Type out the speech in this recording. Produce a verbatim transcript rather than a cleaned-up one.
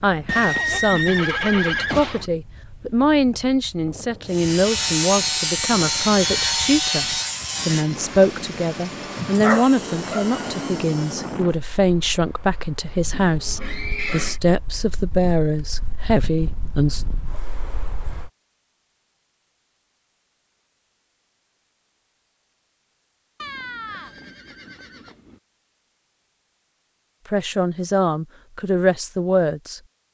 I have some independent property, but my intention in settling in Milton was to become a private tutor." The men spoke together, and then one of them came up to Higgins, who would have fain shrunk back into his house. The steps of the bearers, heavy and pressure on his arm could arrest the words.